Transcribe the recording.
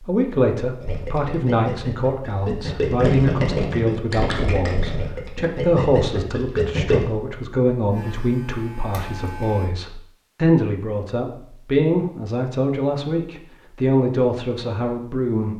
A week later, a party of knights and court gallants, riding across the fields without the walls, checked their horses to look at a struggle which was going on between two parties of boys. Tenderly brought up, being, as I told you last week, the only daughter of Sir Harold Broom,